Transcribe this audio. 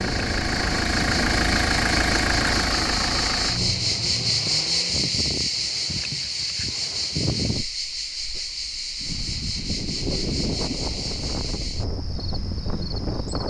(no speech)